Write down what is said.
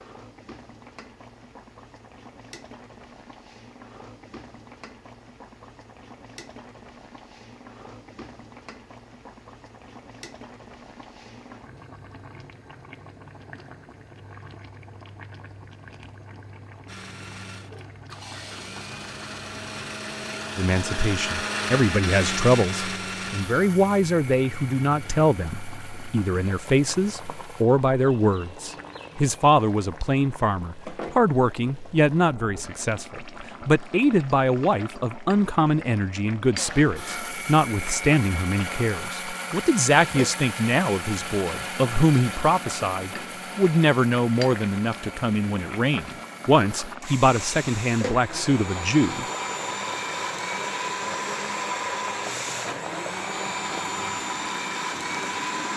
Emancipation. Everybody has troubles, and very wise are they who do not tell them, either in their faces or by their words. His father was a plain farmer, hard-working, yet not very successful, but aided by a wife of uncommon energy and good spirits, notwithstanding her many cares. What did Zacchaeus think now of his boy, of whom he prophesied would never know more than enough to come in when it rained? Once, he bought a second-hand black suit of a Jew,